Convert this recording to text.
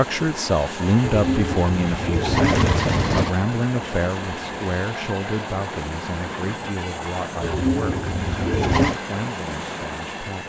The structure itself loomed up before me in a few seconds, a rambling affair with square shouldered balconies and a great deal of wrought iron work, with a flamboyant Spanish pattern.